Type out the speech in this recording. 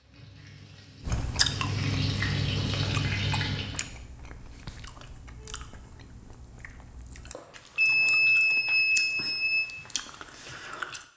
(no speech)